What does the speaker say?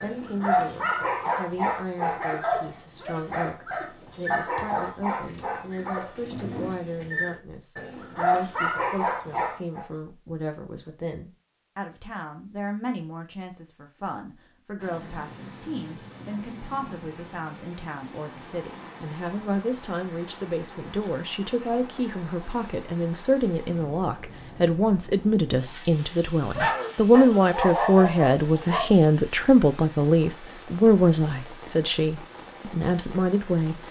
Then came the door, a heavy iron-studded piece of strong oak, and it was partly open, and as I pushed it wider in the darkness, a musty clove smell came from whatever was within. Out of town, there are many more chances for fun for girls past 16 than could possibly be found in town or the city. And having by this time reached the basement door, she took out a key from her pocket and inserting it in the lock, at once admitted us into the dwelling. The woman wiped her forehead with a hand that trembled like a leaf. "Where was I?" said she, in an absent-minded way,